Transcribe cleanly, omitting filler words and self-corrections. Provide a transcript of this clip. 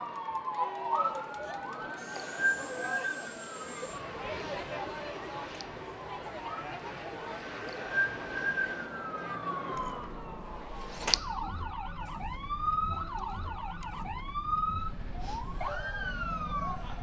(no speech)